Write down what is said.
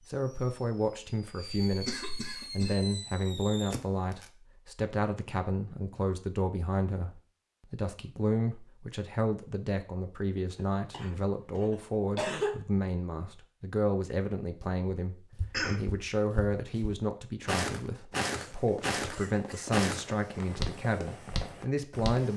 Sarah Purfoy watched him for a few minutes, and then, having blown out the light, stepped out of the cabin and closed the door behind her. The dusky gloom, which had held the deck on the previous night, enveloped all forward of the mainmast. The girl was evidently playing with him, and he would show her that he was not to be trifled with. Port to prevent the sun striking into the cabin, and this blind